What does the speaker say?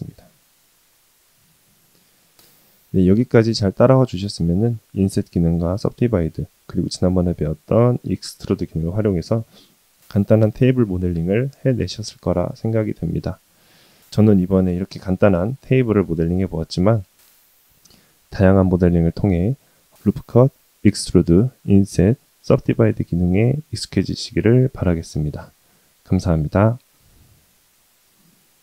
네, 여기까지 잘 따라와 주셨으면은 인셋 기능과 सब디바이드 그리고 지난번에 배웠던 익스트루드 기능을 활용해서 간단한 테이블 모델링을 해내셨을 거라 생각이 됩니다. 저는 이번에 이렇게 간단한 테이블을 모델링해 보았지만 다양한 모델링을 통해 루프컷, 익스트루드, 인셋, सब디바이드 기능에 익숙해지시기를 바라겠습니다. 감사합니다.